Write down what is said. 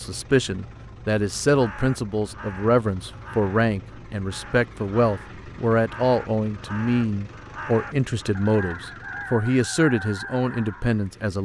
suspicion that his settled principles of reverence for rank and respect for wealth were at all owing to mean or interested motives, for he asserted his own independence as a